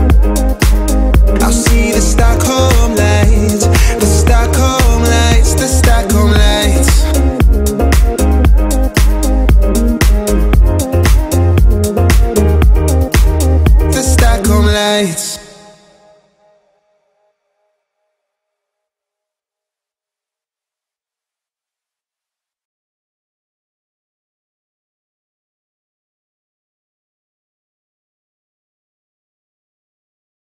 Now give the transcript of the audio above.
I'll see the Stockholm lights, the Stockholm lights, the Stockholm lights. The Stockholm lights.